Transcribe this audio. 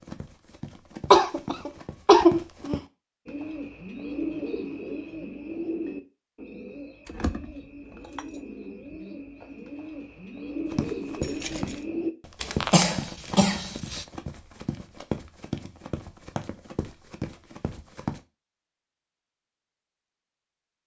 (no speech)